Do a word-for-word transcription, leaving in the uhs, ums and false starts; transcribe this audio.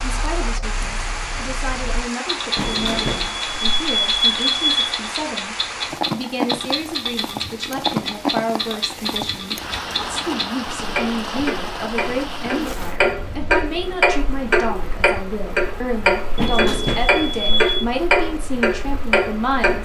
In spite of his weakness, he decided on another trip to America, and here, in eighteen sixty-seven, he began a series of readings which left him with far worse conditions. What's the use of being here of a great empire, if I may not treat my dog as I will? Early, and almost every day, might have been seen tramping for miles